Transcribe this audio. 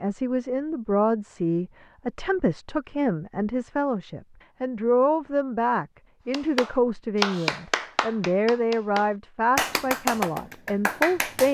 as he was in the broad sea, a tempest took him and his fellowship, and drove them back into the coast of England. And there they arrived fast by Camelot, and full fain